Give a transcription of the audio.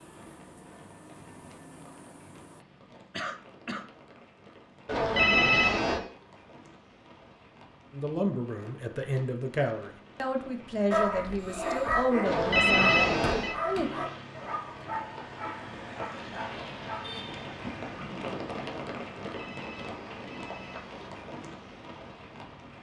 The lumber room at the end of the gallery. He felt with pleasure that he was still older than his uncle.